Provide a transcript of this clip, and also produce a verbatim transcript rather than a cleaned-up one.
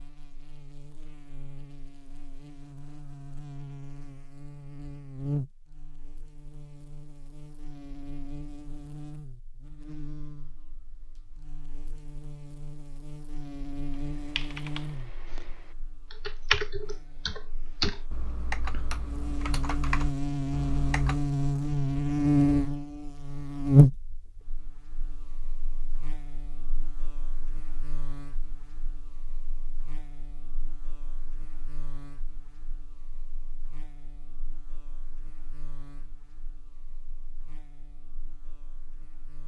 (no speech)